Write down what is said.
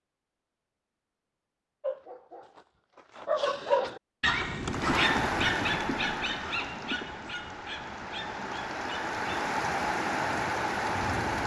(no speech)